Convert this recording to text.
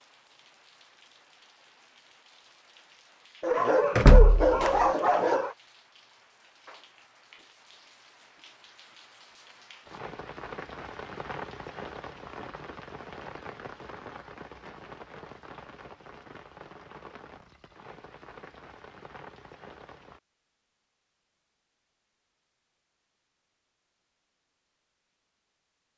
(no speech)